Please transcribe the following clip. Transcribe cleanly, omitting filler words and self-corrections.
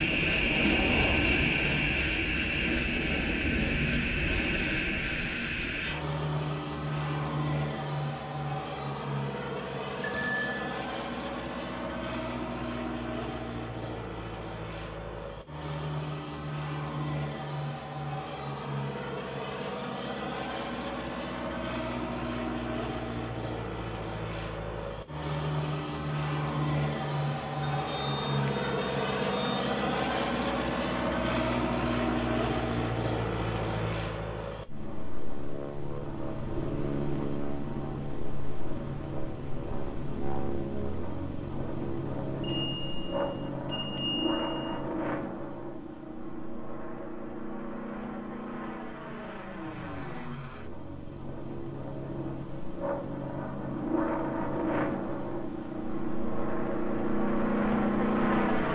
(no speech)